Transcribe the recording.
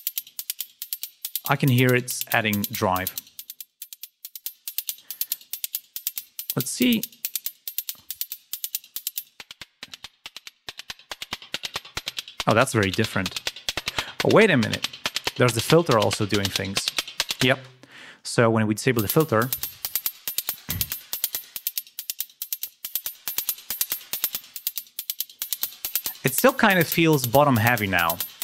I can hear it's adding drive. Let's see. Oh, that's very different. Oh, wait a minute. There's the filter also doing things. Yep. So when we disable the filter, it still kind of feels bottom heavy now.